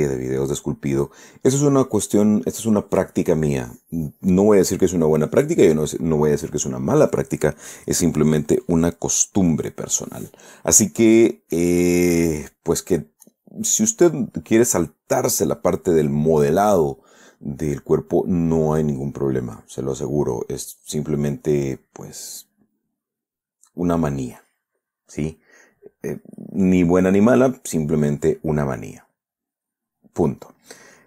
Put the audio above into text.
de videos de esculpido. Eso es una cuestión, esta es una práctica mía. No voy a decir que es una buena práctica, yo no voy a decir que es una mala práctica, es simplemente una costumbre personal. Así que, pues que si usted quiere saltarse la parte del modelado del cuerpo, no hay ningún problema, se lo aseguro. Es simplemente, pues, una manía, ¿sí? Ni buena ni mala, simplemente una manía. Punto.